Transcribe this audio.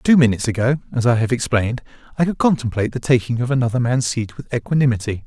2 minutes ago, as I have explained, I could contemplate the taking of another man's seat with equanimity.